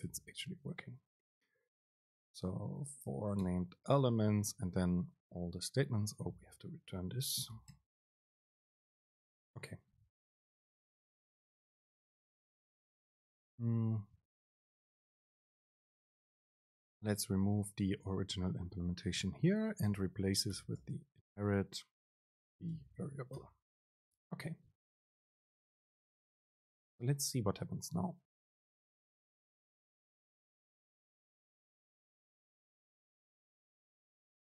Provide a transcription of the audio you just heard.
it's actually working. So for named elements and then all the statements. Oh, we have to return this. Okay. Let's remove the original implementation here and replace this with the inherit the variable. Okay. Let's see what happens now.